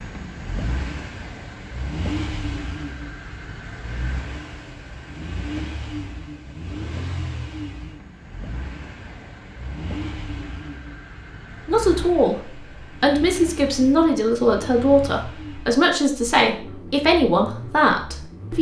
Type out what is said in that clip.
Not at all. And Mrs. Gibson nodded a little at her daughter, as much as to say, if anyone, that.